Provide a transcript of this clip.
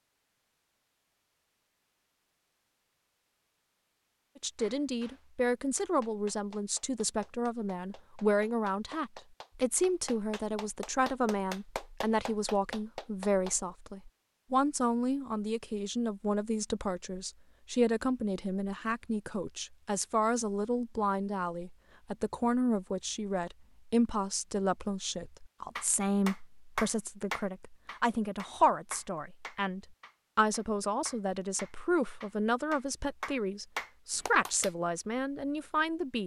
which did indeed bear a considerable resemblance to the specter of a man wearing a round hat. It seemed to her that it was the tread of a man, and that he was walking very softly. Once only, on the occasion of one of these departures, she had accompanied him in a hackney coach as far as a little blind alley, at the corner of which she read Impasse de la Planchette. "All the same," persisted the critic, "I think it a horrid story, and I suppose also that it is a proof of another of his pet theories. Scratch civilized man, and you find the beast.